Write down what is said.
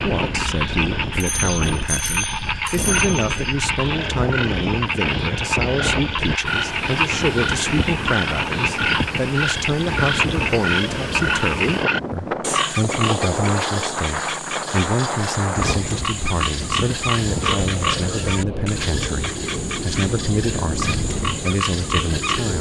"What," said he, in a towering passion, "if it was enough that you spend your time and money in vinegar to sour sweet peaches, and your sugar to sweeten crab apples, that you must turn the house you were born in topsy-turvy?" One from the governors or state, and one from some disinterested party, certifying that Charlie has never been in the penitentiary, has never committed arson, and is a legitimate child.